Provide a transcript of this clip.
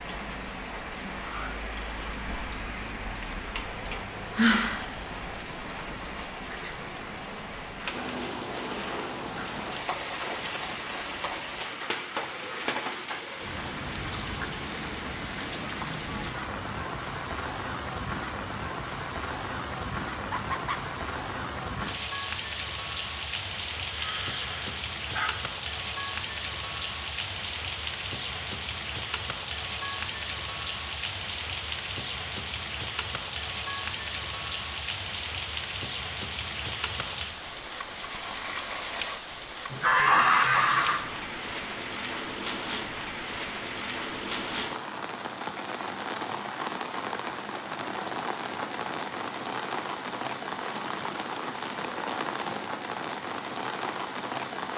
(no speech)